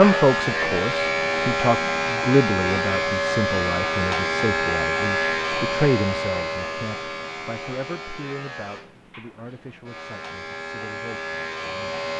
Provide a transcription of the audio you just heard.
Some folks, of course, who talk glibly about the simple life when it is safeguarded, betray themselves in camp by forever peering about for the artificial excitement of civilization.